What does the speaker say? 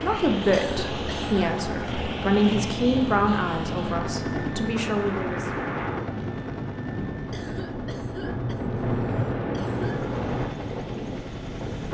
Not a bit, he answered, running his keen brown eyes over us to be sure we were listening.